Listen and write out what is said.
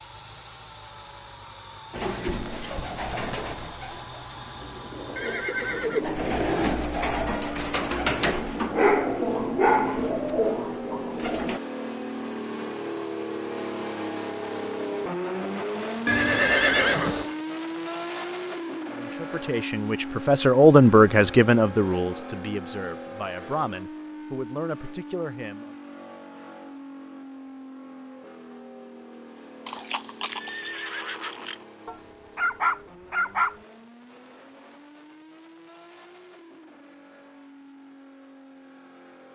The interpretation which Professor Oldenburg has given of the rules to be observed by a Brahmin who would learn a particular hymn